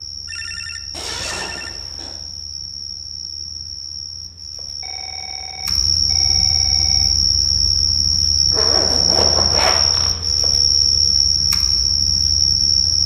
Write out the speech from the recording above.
(no speech)